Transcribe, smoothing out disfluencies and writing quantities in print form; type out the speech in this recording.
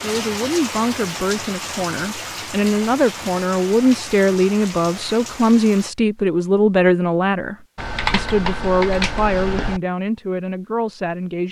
There was a wooden bunker berth in a corner, and in another corner a wooden stair leading above, so clumsy and steep that it was little better than a ladder. He stood before a red fire looking down into it, and a girl sat engaged